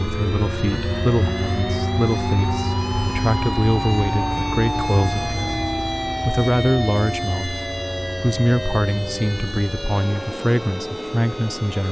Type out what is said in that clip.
with her little feet, little hands, little face, attractively overweighted by great coils of hair, with a rather large mouth, whose mere parting seemed to breathe upon you the fragrance of frankness and generosity.